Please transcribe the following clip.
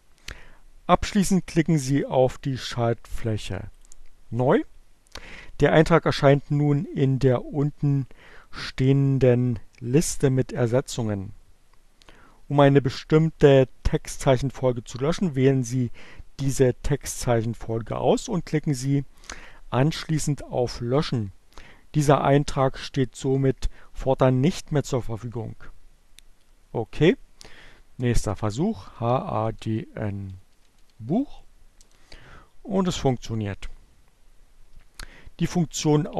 Abschließend klicken Sie auf die Schaltfläche Neu. Der Eintrag erscheint nun in der unten stehenden Liste mit Ersetzungen. Um eine bestimmte Textzeichenfolge zu löschen, wählen Sie diese Textzeichenfolge aus und klicken Sie anschließend auf Löschen. Dieser Eintrag steht somit fortan nicht mehr zur Verfügung. Okay. Nächster Versuch, HADN Buch, und es funktioniert. Die Funktion